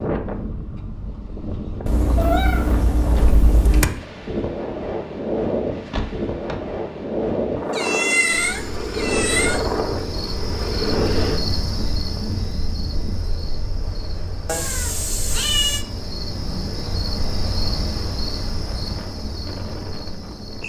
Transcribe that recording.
(no speech)